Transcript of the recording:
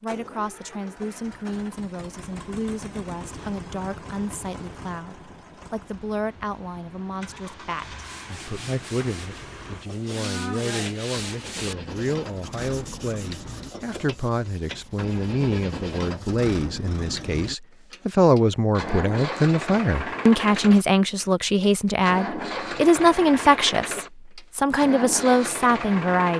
Right across the translucent greens and roses and blues of the west hung a dark, unsightly cloud, like the blurred outline of a monstrous bat. I put my foot in it, the genuine red and yellow mixture of real Ohio clay. After Pod had explained the meaning of the word blaze in this case, the fellow was more put out than the fire. And catching his anxious look, she hastened to add, "It is nothing infectious. Some kind of a slow sapping variety."